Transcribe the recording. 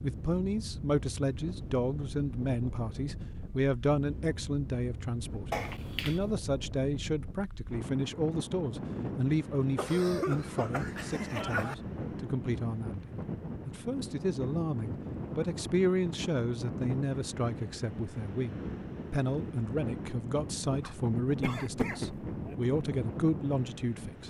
With ponies, motor sledges, dogs and men parties, we have done an excellent day of transport. Another such day should practically finish all the stores and leave only fuel and fodder, 60 tons, to complete our landing. At first it is alarming, but experience shows that they never strike except with their wing. Pennell and Rennick have got sight for meridian distance. We ought to get a good longitude fix.